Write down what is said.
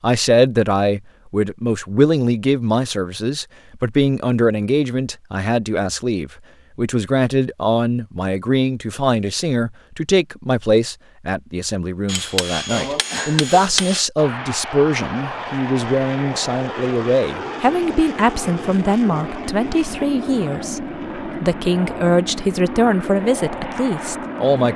I said that I would most willingly give my services, but being under an engagement, I had to ask leave, which was granted on my agreeing to find a singer to take my place at the assembly rooms for that night. In the vastness of dispersion, he was wearing silently away. Having been absent from Denmark 23 years, the king urged his return for a visit at least. All my